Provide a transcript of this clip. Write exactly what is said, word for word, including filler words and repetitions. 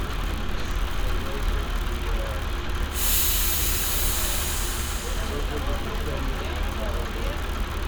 (no speech)